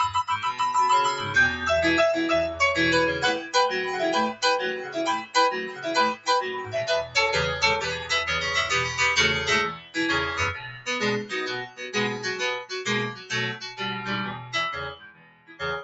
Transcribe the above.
(no speech)